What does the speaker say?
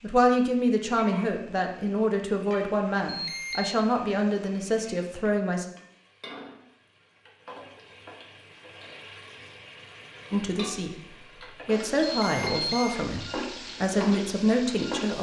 But while you give me the charming hope that, in order to avoid one man, I shall not be under the necessity of throwing myself into the sea, yet so high or far from it, as admits of no tincture